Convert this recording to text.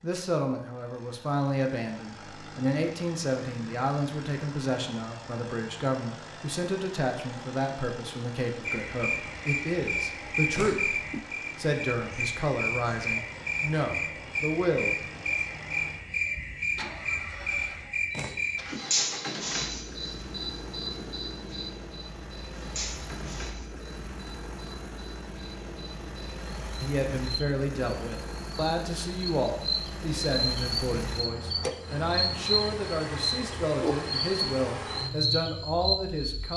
This settlement, however, was finally abandoned, and in 1817 the islands were taken possession of by the British government, who sent a detachment for that purpose from the Cape of Good Hope. "It is the truth," said Durham, his color rising. "No, the will." He had been fairly dealt with. "Glad to see you all," he said in an important voice, "and I am sure that our deceased relative, in his will, has done all that his